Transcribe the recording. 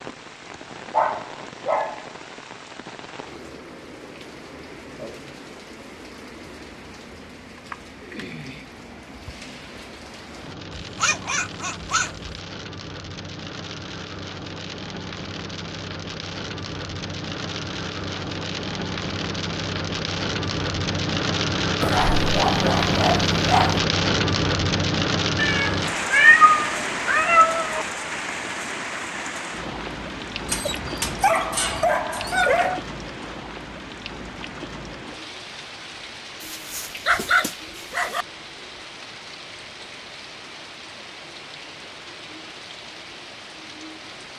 (no speech)